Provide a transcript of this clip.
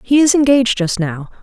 He is engaged just now,